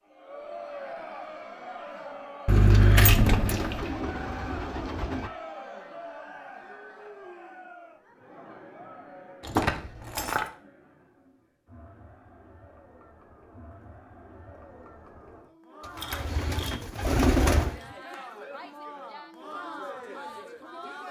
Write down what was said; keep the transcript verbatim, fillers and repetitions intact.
(no speech)